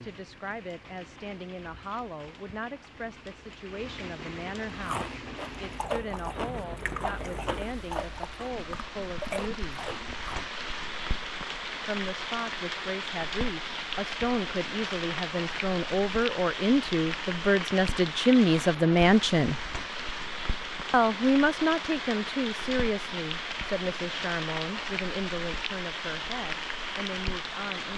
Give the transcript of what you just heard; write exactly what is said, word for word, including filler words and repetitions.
To describe it as standing in a hollow would not express the situation of the manor house. It stood in a hole, notwithstanding that the hole was full of beauty. From the spot which Grace had reached, a stone could easily have been thrown over or into the birds-nested chimneys of the mansion. "Well, we must not take them too seriously," said Missus Charmon, with an indolent turn of her head, and they moved on.